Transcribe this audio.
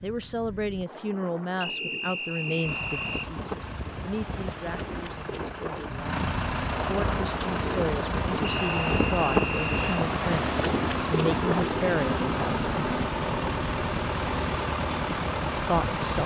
They were celebrating a funeral mass without the remains of the deceased. Beneath these rafters and disjointed lines, 4 Christian souls were interceding with God for eternal friends and making his burial without thought of self.